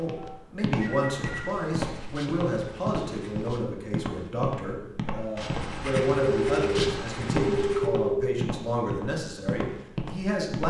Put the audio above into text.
Maybe once or twice, when Will has positively known of a case where a doctor, where one of the others has continued to call on patients longer than necessary, he has